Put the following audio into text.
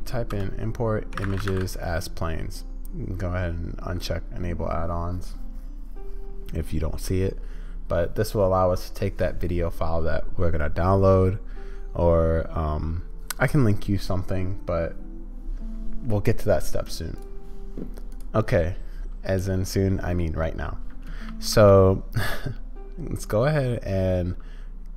type in import images as planes. Go ahead and uncheck enable add-ons if you don't see it, but this will allow us to take that video file that we're gonna download, or I can link you something, but we'll get to that step soon. Okay, as in soon, I mean right now. So let's go ahead and